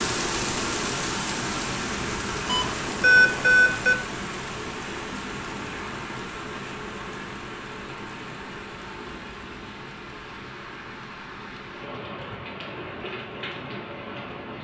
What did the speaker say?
(no speech)